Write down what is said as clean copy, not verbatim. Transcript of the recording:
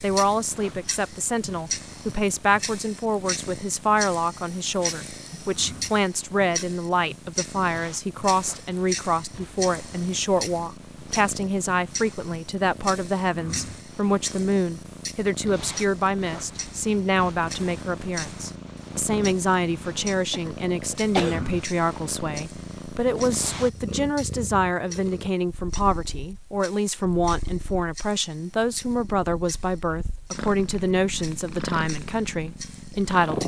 They were all asleep except the sentinel, who paced backwards and forwards with his firelock on his shoulder, which glanced red in the light of the fire as he crossed and recrossed before it in his short walk, casting his eye frequently to that part of the heavens from which the moon, hitherto obscured by mist, seemed now about to make her appearance. The same anxiety for cherishing and extending their patriarchal sway, but it was with the generous desire of vindicating from poverty, or at least from want and foreign oppression, those whom her brother was by birth, according to the notions of the time and country, entitled to